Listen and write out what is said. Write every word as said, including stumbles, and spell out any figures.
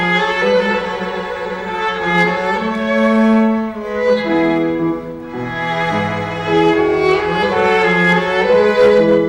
(no speech)